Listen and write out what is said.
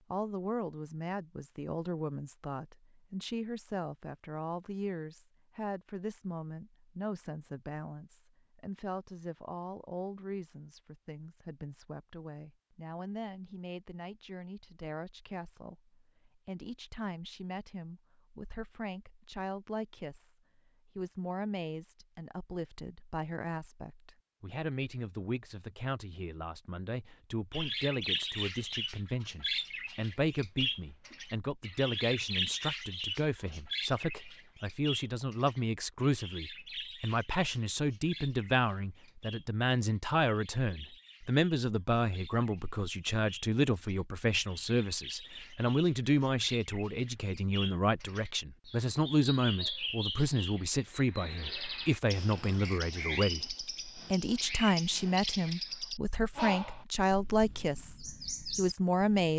All the world was mad, was the older woman's thought, and she herself, after all the years, had for this moment no sense of balance, and felt as if all old reasons for things had been swept away. Now and then he made the night journey to Darreuch Castle, and each time she met him with her frank, childlike kiss, he was more amazed and uplifted by her aspect. We had a meeting of the Whigs of the county here last Monday to appoint delegates to a district convention, and Baker beat me and got the delegation instructed to go for him. Suffolk, I feel she does not love me exclusively, and my passion is so deep and devouring that it demands entire return. The members of the bar here grumble because you charge too little for your professional services, and I'm willing to do my share toward educating you in the right direction. Let us not lose a moment, or the prisoners will be set free by him, if they have not been liberated already. And each time she met him with her frank, childlike kiss, he was more amazed